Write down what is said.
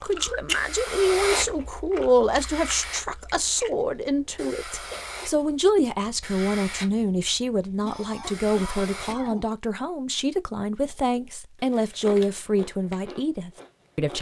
Could you imagine anyone so cruel as to have struck a sword into it? So when Julia asked her one afternoon if she would not like to go with her to call on Dr. Holmes, she declined with thanks and left Julia free to invite Edith.